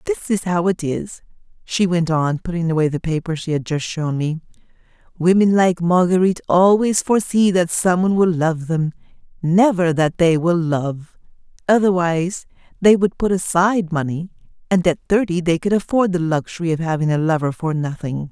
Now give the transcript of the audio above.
This is how it is," she went on, putting away the paper she had just shown me. "Women like Marguerite always foresee that someone will love them, never that they will love. Otherwise, they would put aside money, and at 30 they could afford the luxury of having a lover for nothing.